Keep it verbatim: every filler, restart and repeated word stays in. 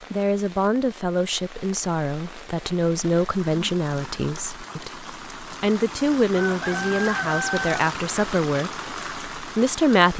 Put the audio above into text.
There is a bond of fellowship in sorrow that knows no conventionalities. And the two women were busy in the house with their after-supper work. Mister Matthew